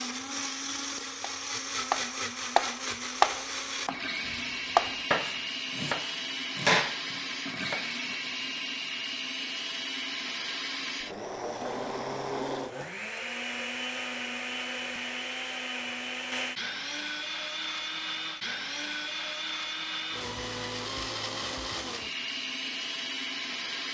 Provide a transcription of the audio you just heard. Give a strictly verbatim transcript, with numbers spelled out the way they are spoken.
(no speech)